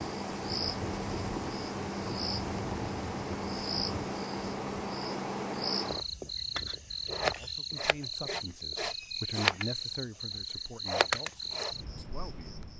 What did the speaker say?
Also contain substances which are not necessary for their support in adults, 12 years.